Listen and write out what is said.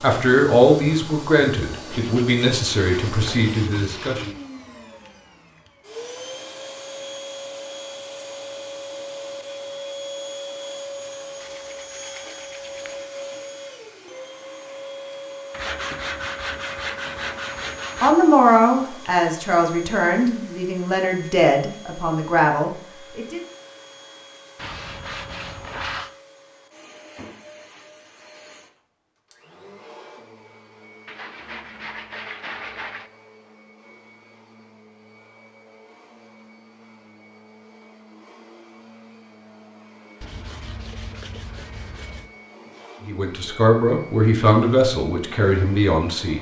After all these were granted, it would be necessary to proceed to the discussion. On the morrow, as Charles returned, leaving Leonard dead upon the gravel, it did... He went to Scarborough, where he found a vessel which carried him beyond sea.